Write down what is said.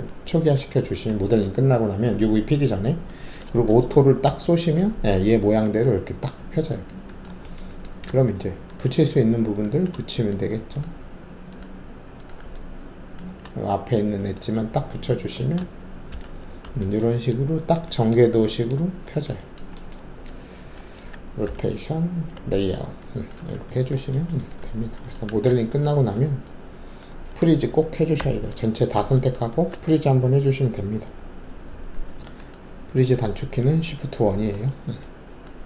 초기화시켜 주신 모델링 끝나고 나면 UV 피기 전에, 그리고 오토를 딱 쏘시면 얘 모양대로 이렇게 딱 펴져요. 그럼 이제 붙일 수 있는 부분들 붙이면 되겠죠. 앞에 있는 엣지만 딱 붙여주시면 이런 식으로 딱 전개도식으로 펴져요. 로테이션, 레이아웃 이렇게 해주시면 됩니다. 그래서 모델링 끝나고 나면 프리즈 꼭 해주셔야 돼요. 전체 다 선택하고 프리즈 한번 해주시면 됩니다. 프리즈 단축키는 Shift 1이에요.